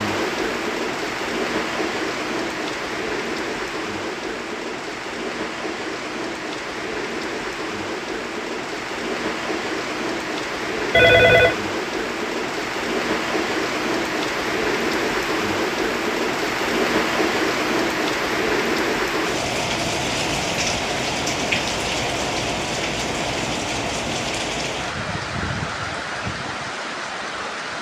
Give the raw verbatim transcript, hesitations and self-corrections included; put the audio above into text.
(no speech)